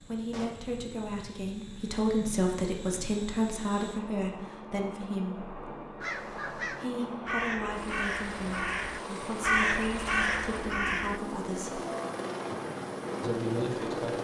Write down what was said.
When he left her to go out again, he told himself that it was 10 times harder for her than for him. He had a life away from her, and constantly praised and protected on behalf of others.